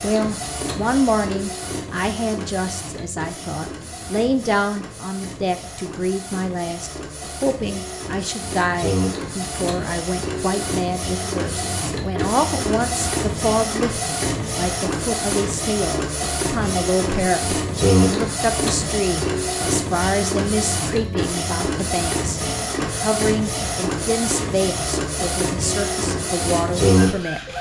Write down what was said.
Well, one morning, I had just as I thought, lain down on the deck to breathe my last, hoping I should die before I went quite mad with thirst, when all at once the fog lifted like the foot of a sail upon the low parapet, and looked up the stream as far as the mist creeping about the banks, hovering in thinnest veils over the surface of the water we never met.